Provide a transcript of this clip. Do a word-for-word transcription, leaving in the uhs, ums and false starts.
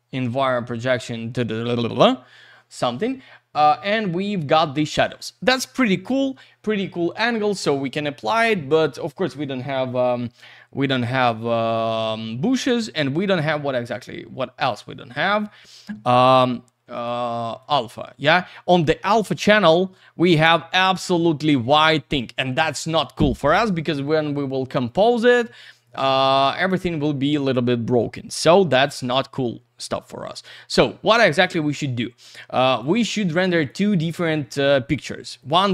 environment projection, something. Uh, and we've got the shadows. That's pretty cool, pretty cool angle, so we can apply it, but of course we don't have um, we don't have um, bushes, and we don't have what exactly, what else we don't have? Um, uh, alpha, yeah? On the alpha channel, we have absolutely white thing, and that's not cool for us, because when we will compose it, uh, everything will be a little bit broken, so that's not cool stuff for us. So what exactly we should do? Uh, we should render two different uh, pictures. One